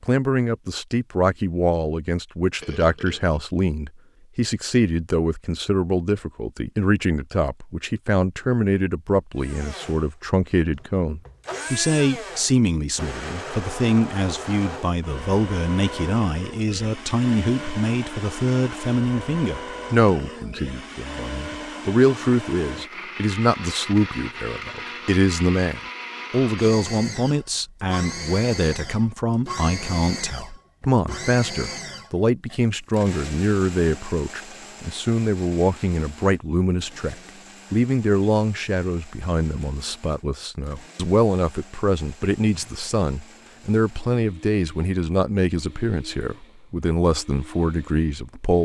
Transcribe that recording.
Clambering up the steep rocky wall against which the doctor's house leaned, he succeeded, though with considerable difficulty, in reaching the top, which he found terminated abruptly in a sort of truncated cone. We say seemingly small, for the thing, as viewed by the vulgar naked eye, is a tiny hoop made for the third feminine finger. No, continued Gilbert. The real truth is, it is not the sloop you care about. It is the man. All the girls want bonnets, and where they're to come from, I can't tell. Come on, faster. The light became stronger the nearer they approached, and soon they were walking in a bright, luminous track, leaving their long shadows behind them on the spotless snow. It's well enough at present, but it needs the sun, and there are plenty of days when he does not make his appearance here, within less than 4 degrees of the pole.